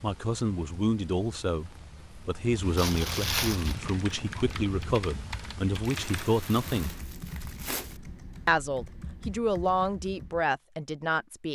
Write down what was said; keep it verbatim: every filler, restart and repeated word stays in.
My cousin was wounded also, but his was only a flesh wound from which he quickly recovered and of which he thought nothing. Dazzled, he drew a long, deep breath and did not speak.